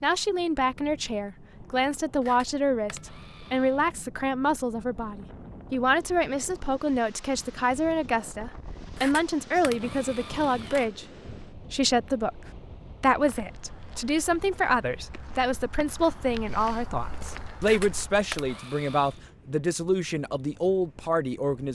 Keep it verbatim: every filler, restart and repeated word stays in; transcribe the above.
Now she leaned back in her chair, glanced at the watch at her wrist, and relaxed the cramped muscles of her body. He wanted to write Missus Polk a note to catch the Kaiser in Augusta, and luncheons early because of the Kellogg Bridge. She shut the book. That was it. To do something for others, that was the principal thing in all her thoughts. Labored specially to bring about the dissolution of the old party organization.